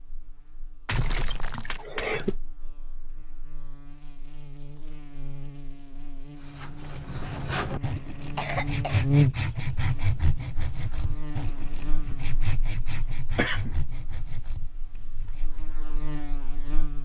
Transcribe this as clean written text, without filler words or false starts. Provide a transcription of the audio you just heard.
(no speech)